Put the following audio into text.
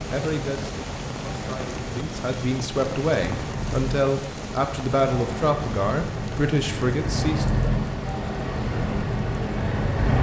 every bit of fleet had been swept away, until, after the Battle of Trafalgar, British frigates seized them.